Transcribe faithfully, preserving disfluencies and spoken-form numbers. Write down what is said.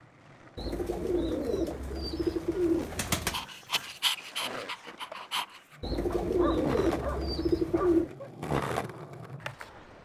(no speech)